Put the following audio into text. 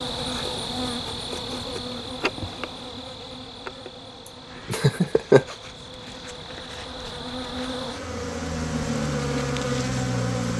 (no speech)